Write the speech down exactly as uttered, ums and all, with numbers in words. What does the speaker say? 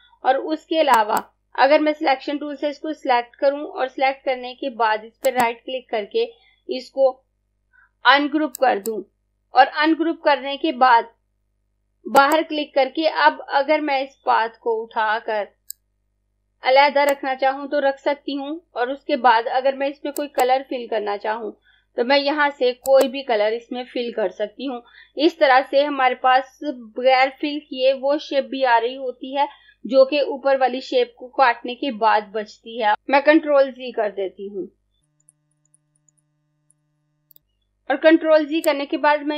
और उसके अलावा अगर मैं सिलेक्शन टूल से इसको सिलेक्ट करूं और सिलेक्ट करने के बाद इस पर राइट क्लिक करके इसको अनग्रुप कर दूं और अनग्रुप करने के बाद बाहर क्लिक करके अब अगर मैं इस पाथ को उठाकर अलहदा रखना चाहूं तो रख सकती हूं। और उसके बाद अगर मैं इसमें कोई कलर फिल करना चाहूं तो मैं यहाँ से कोई भी कलर इसमें फिल कर सकती हूँ। इस तरह से हमारे पास बगैर फिल किए वो शेप भी आ रही होती है जो कि ऊपर वाली शेप को काटने के बाद बचती है। मैं कंट्रोल जी कर देती हूँ और कंट्रोल जी करने के बाद मैं